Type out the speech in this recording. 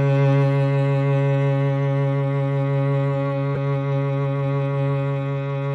(no speech)